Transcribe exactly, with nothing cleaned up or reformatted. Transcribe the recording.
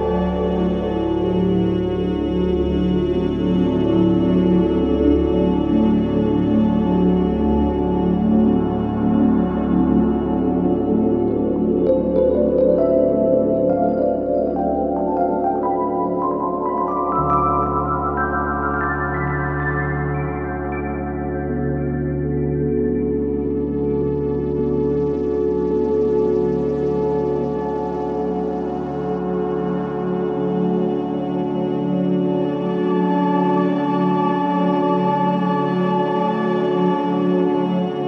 (no speech)